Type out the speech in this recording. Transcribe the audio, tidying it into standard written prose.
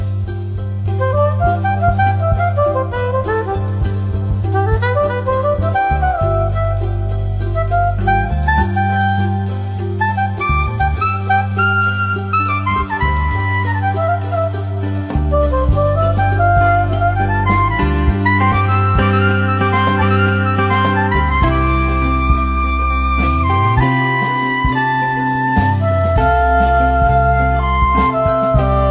(no speech)